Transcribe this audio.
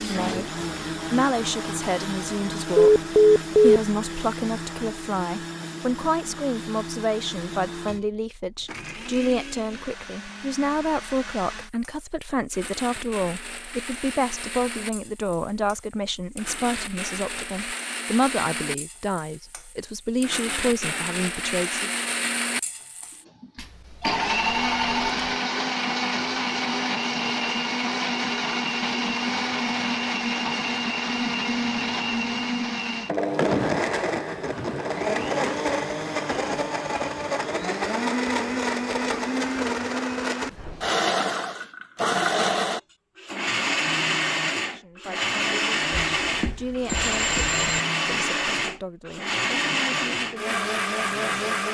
No. Mallow shook his head and resumed his walk. He has not pluck enough to kill a fly. When quite screened from observation by the friendly leafage, Juliet turned quickly. It was now about 4 o'clock, and Cuthbert fancied that after all, it would be best to boldly ring at the door and ask admission in spite of Mrs. Octagon. The mother, I believe, died. It was believed she was poisoned for having betrayed Juliet turned quickly, but said doggedly.